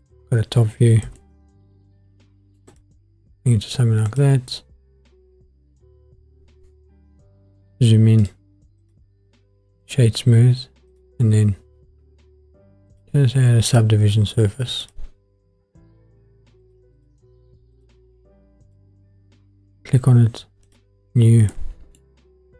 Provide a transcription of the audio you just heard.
got a top view. Into something like that. Zoom in, shade smooth, and then just add a subdivision surface. Click on it, new,